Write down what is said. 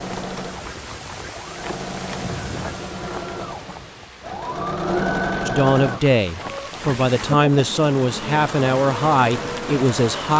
Dawn of day, for by the time the sun was half an hour high, it was as hot